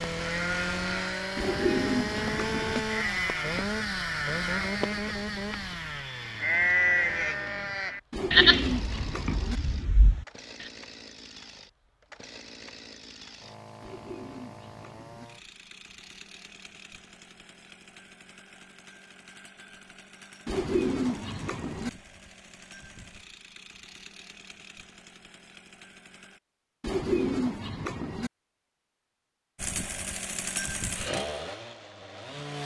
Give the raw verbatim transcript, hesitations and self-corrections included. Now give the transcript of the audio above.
(no speech)